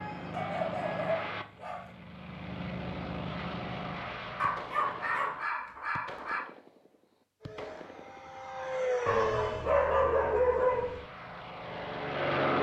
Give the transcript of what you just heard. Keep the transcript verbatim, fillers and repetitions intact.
(no speech)